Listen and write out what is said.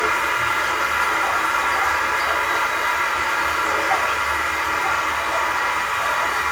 (no speech)